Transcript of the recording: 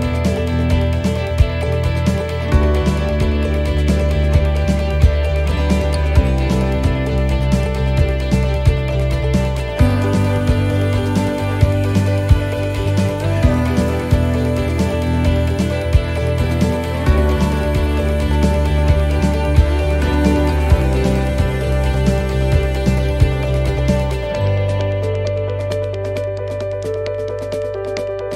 (no speech)